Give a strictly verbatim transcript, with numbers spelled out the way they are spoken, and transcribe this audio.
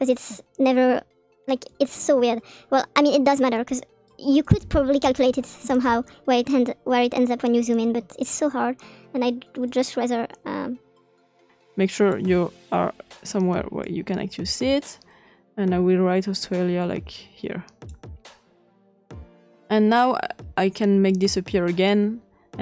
because it's never, like, it's so weird. Well, I mean, it does matter, because you could probably calculate it somehow where it, end, where it ends up when you zoom in, but it's so hard, and I would just rather... Um... Make sure you are somewhere where you can actually see it, and I will write Australia, like, here. And now I can make this appear again,